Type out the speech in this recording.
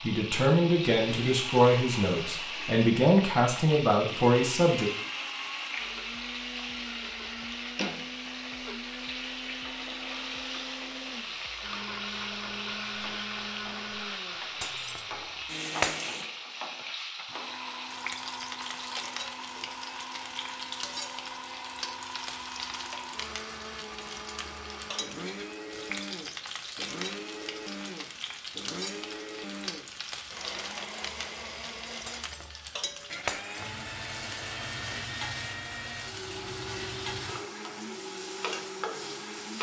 he determined again to destroy his notes, and began casting about for a subject.